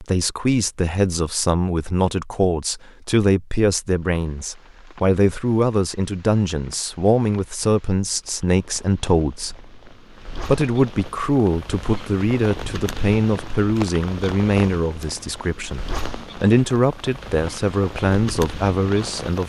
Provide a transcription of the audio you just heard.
They squeezed the heads of some with knotted cords till they pierced their brains, while they threw others into dungeons swarming with serpents, snakes, and toads. But it would be cruel to put the reader to the pain of perusing the remainder of this description, and interrupted their several plans of avarice and of